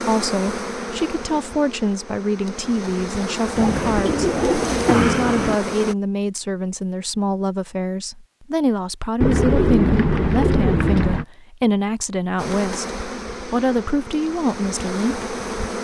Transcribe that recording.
Also, she could tell fortunes by reading tea leaves and shuffling cards, and was not above aiding the maidservants in their small love affairs. Then he lost part of his little finger, left-hand finger, in an accident out west. What other proof do you want, Mr. Link?